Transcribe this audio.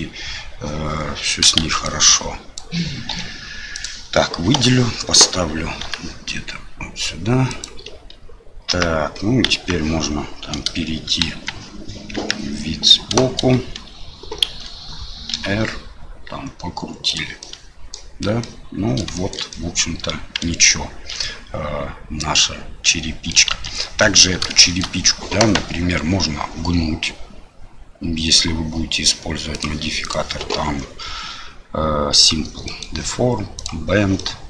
все с ней хорошо. Так, выделю, поставлю где-то вот сюда. Так, ну и теперь можно там перейти в вид сбоку. R, там покрутили. Да, ну вот, в общем-то, ничего. Наша черепичка. Также эту черепичку, да, например, можно гнуть, если вы будете использовать модификатор там Simple Deform, Bend,